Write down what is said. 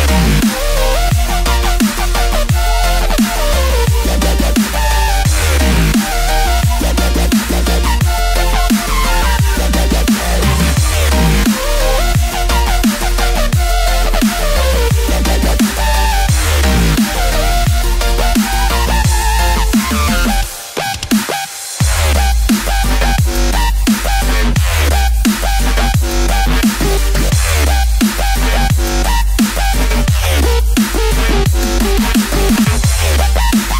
(no speech)